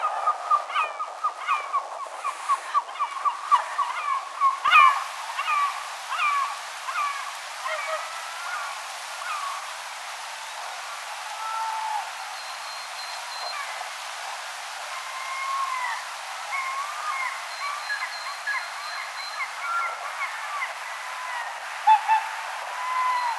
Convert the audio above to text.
(no speech)